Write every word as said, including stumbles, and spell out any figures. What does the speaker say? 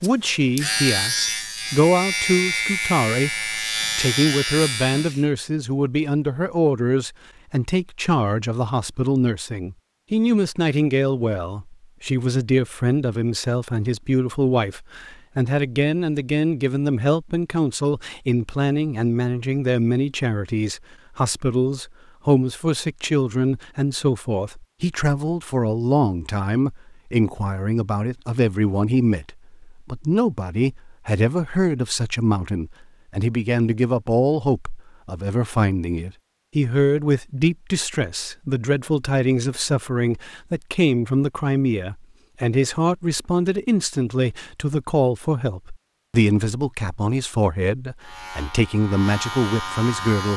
Would she, he asked, go out to Scutari, taking with her a band of nurses who would be under her orders and take charge of the hospital nursing? He knew Miss Nightingale well. She was a dear friend of himself and his beautiful wife, and had again and again given them help and counsel in planning and managing their many charities, hospitals, homes for sick children, and so forth. He travelled for a long time, inquiring about it of everyone he met, but nobody had ever heard of such a mountain, and he began to give up all hope of ever finding it. He heard with deep distress the dreadful tidings of suffering that came from the Crimea, and his heart responded instantly to the call for help. The invisible cap on his forehead, and taking the magical whip from his girdle,